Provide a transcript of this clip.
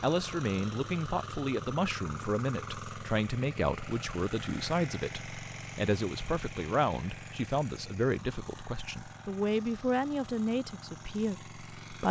Alice remained looking thoughtfully at the mushroom for a minute, trying to make out which were the two sides of it; and as it was perfectly round, she found this a very difficult question. "Away before any of the natives appeared.